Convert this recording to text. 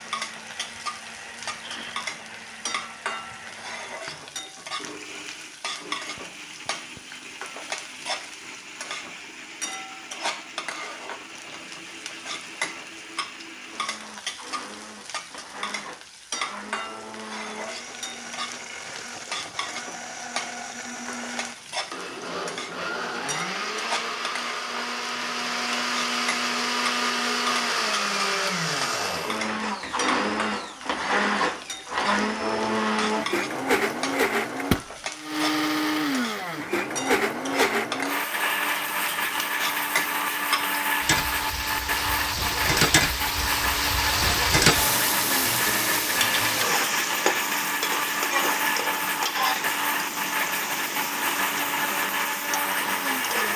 (no speech)